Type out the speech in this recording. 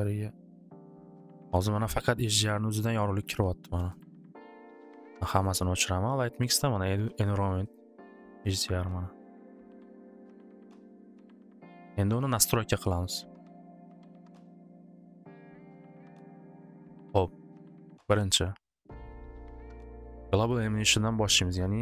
Hozir mana faqat HDR'ning o'zidan yorug'lik kiryapti mana. Hammasini o'chiraman. Lightmixda mana environment HDR mana. Endi uni настройка qilamiz. Hop. Birinchi Global Animation'dan boshlaymiz, ya'ni